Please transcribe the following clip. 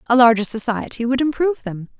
A larger society would improve them.